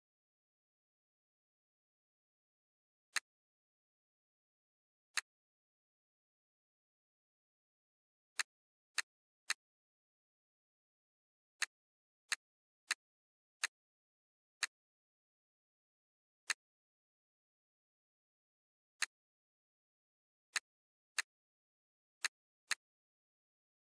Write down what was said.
(no speech)